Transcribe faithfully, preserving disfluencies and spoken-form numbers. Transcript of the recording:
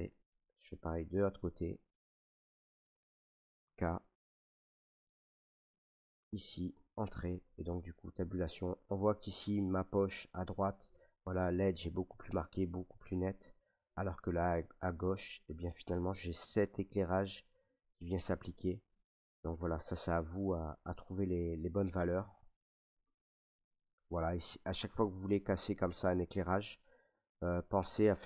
Et je fais pareil de l'autre côté. K. Ici, entrée. Et donc du coup, tabulation. On voit qu'ici, ma poche à droite, voilà, l'edge est beaucoup plus marqué, beaucoup plus net. Alors que là, à gauche, et eh bien finalement, j'ai cet éclairage qui vient s'appliquer. Donc voilà, ça c'est à vous à, à trouver les, les bonnes valeurs. Voilà, ici, à chaque fois que vous voulez casser comme ça un éclairage, euh, pensez à faire